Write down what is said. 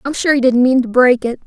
I'm sure he didn't mean to break it.